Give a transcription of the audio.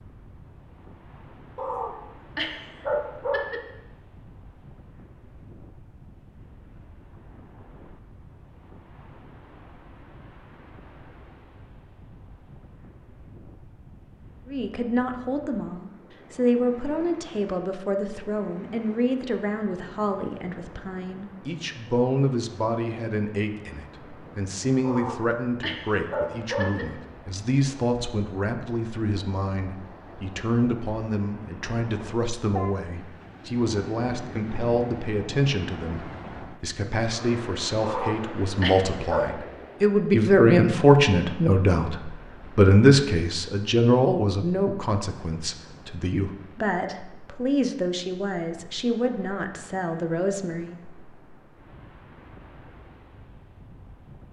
Could not hold them all, so they were put on a table before the throne and wreathed around with holly and with pine. Each bone of his body had an ache in it, and seemingly threatened to break with each movement. As these thoughts went rapidly through his mind, he turned upon them and tried to thrust them away. He was at last compelled to pay attention to them. His capacity for self-hate was multiplied. It would be very unfortunate, no doubt. But in this case, a general was of no consequence to the youth. But, pleased though she was, she would not sell the rosemary.